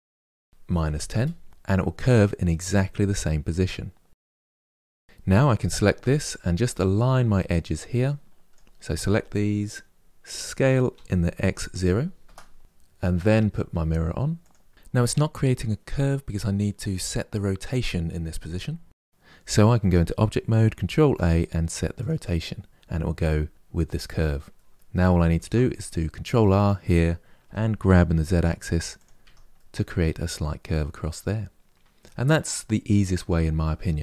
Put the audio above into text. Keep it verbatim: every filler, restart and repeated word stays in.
minus ten, and it will curve in exactly the same position. Now I can select this and just align my edges here. So select these, scale in the X zero, and then put my mirror on. Now it's not creating a curve because I need to set the rotation in this position. So I can go into object mode, control A, and set the rotation, and it will go with this curve. Now all I need to do is to control R here and grab in the Z axis to create a slight curve across there. And that's the easiest way, in my opinion.